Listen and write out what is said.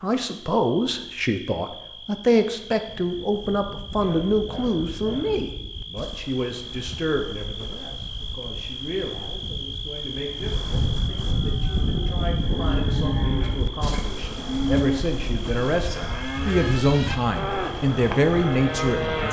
"I suppose," she thought, "that they expect to open up a fund of new clues through me." But she was disturbed nevertheless, because she realized that it was going to make difficult the things that she had been trying to find some means to accomplish ever since she'd been arrested. Of his own kind, in their very nature